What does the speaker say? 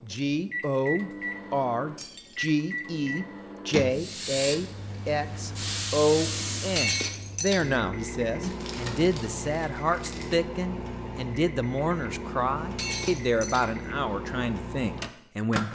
G-O-R-G-E-J-A-X-O-N. There now, he says. And did the sad hearts thicken? And did the mourners cry? He stayed there about an hour trying to think. And when